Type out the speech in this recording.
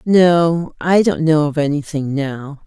No, I don't know of anything now.